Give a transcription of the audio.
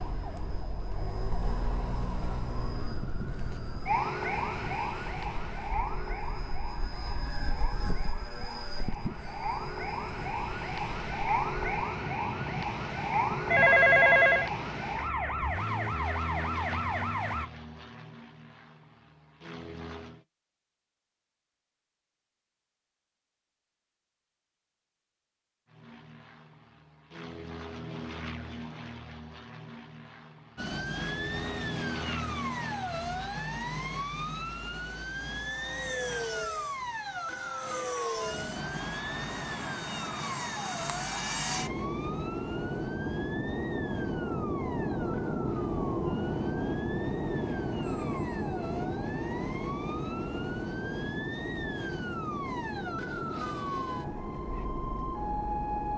(no speech)